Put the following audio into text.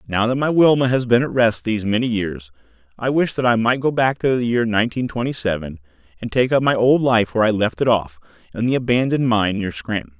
Now that my Wilma has been at rest these many years, I wish that I might go back to the year 1927 and take up my old life where I left it off, in the abandoned mine near Scranton.